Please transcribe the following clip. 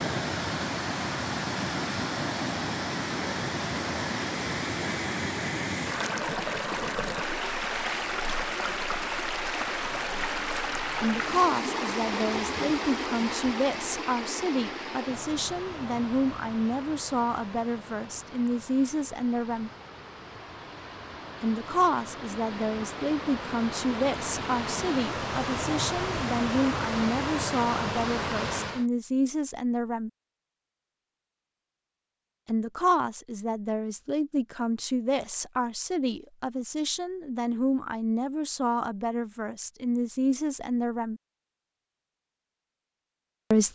And the cause is that very statement comes to this: our city, a decision than whom I never saw a better versed in diseases and their remedy. And the cause is that very statement comes to this: our city, a decision than whom I never saw a better versed in diseases and their remedy. And the cause is that there is lately come to this, our city, a physician than whom I never saw a better versed in diseases and their remedy. There is